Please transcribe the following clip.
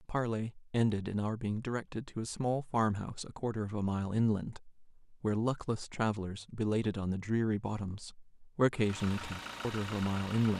parley ended in our being directed to a small farmhouse 1/4 mile inland, where luckless travellers, belated on the dreary bottoms, were occasionally kept 1/4 mile inland.